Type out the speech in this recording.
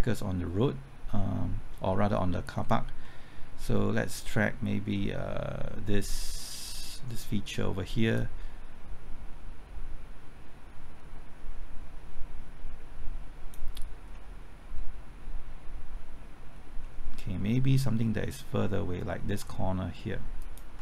because on the road, or rather on the car park. So let's track maybe this feature over here. Okay, maybe something that is further away, like this corner here.